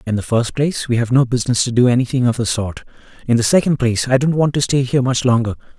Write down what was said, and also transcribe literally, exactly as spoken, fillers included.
In the first place, we have no business to do anything of the sort. In the second place, I don't want to stay here much longer.